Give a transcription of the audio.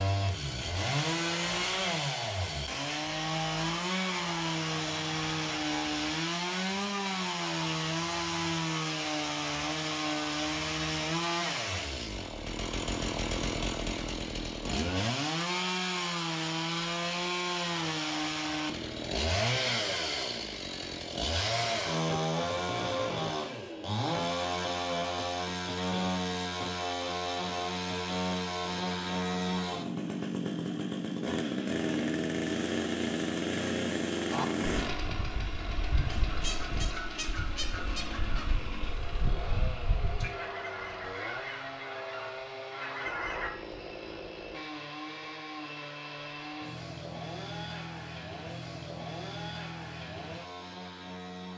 (no speech)